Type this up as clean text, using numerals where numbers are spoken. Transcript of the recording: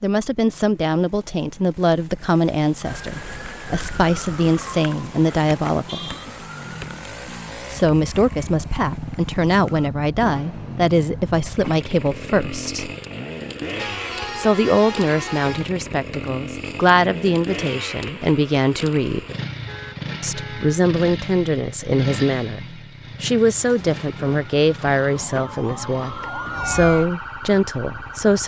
There must have been some damnable taint in the blood of the common ancestor, a spice of the insane and the diabolical. So Miss Dorcas must pat and turn out whenever I die, that is, if I slip my cable first. So the old nurse mounted her spectacles, glad of the invitation, and began to read, resembling tenderness in his manner. She was so different from her gay, fiery self in this walk, so gentle, so